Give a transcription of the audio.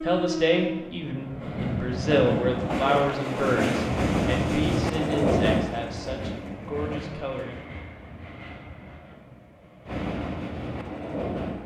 Till this day, even in Brazil, where the flowers and birds and beasts and insects have such gorgeous coloring,